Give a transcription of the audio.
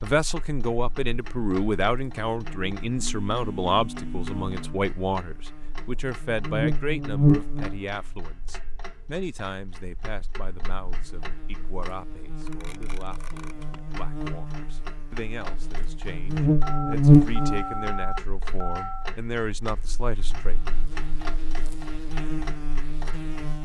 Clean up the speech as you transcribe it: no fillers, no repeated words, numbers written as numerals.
A vessel can go up and into Peru without encountering insurmountable obstacles among its white waters, which are fed by a great number of petty affluents. Many times they passed by the mouths of Iguarapes, or little affluent black waters. Everything else that has changed has retaken their natural form, and there is not the slightest trace.